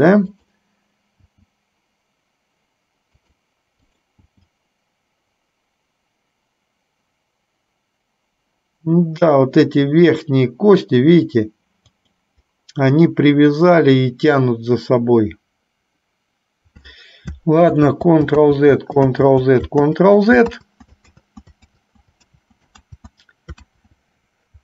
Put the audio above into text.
تمام. Да, вот эти верхние кости, видите, они привязали и тянут за собой. Ладно, Ctrl-Z, Ctrl-Z, Ctrl-Z.